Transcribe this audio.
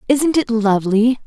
Isn't it lovely?